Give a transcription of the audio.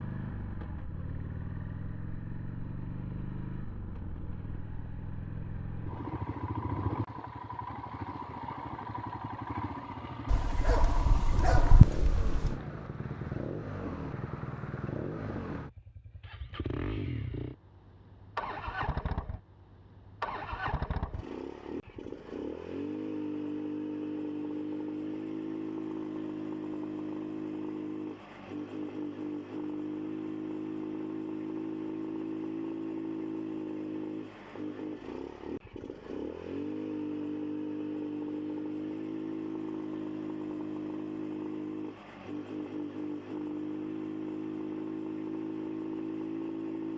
(no speech)